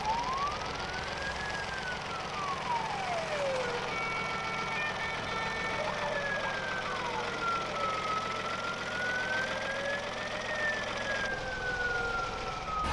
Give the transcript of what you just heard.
(no speech)